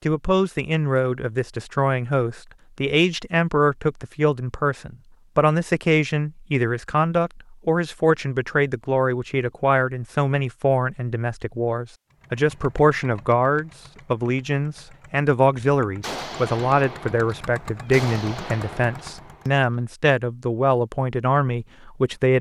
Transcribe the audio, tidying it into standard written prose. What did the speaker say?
To oppose the inroad of this destroying host, the aged emperor took the field in person, but on this occasion either his conduct or his fortune betrayed the glory which he had acquired in so many foreign and domestic wars. A just proportion of guards, of legions, and of auxiliaries was allotted for their respective dignity and defense. Them instead of the well-appointed army which they had